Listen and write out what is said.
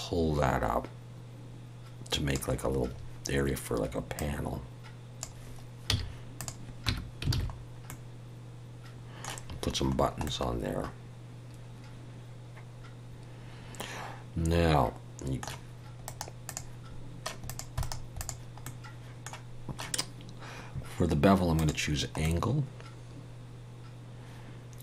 pull that up to make like a little area for like a panel. Put some buttons on there. Now, for the bevel, I'm going to choose angle.